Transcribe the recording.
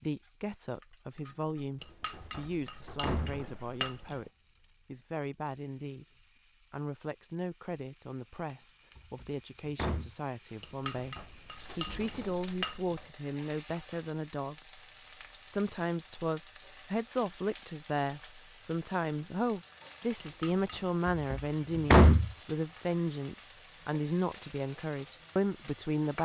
The get-up of his volume, to use the slang phrase of our young poet, is very bad indeed, and reflects no credit on the press of the Education Society of Bombay. He treated all who thwarted him no better than a dog. Sometimes 'twas, "Heads off, lictors there!" Sometimes, "Ho! This is the immature manner of Endymion with a vengeance, and is not to be encouraged." Between the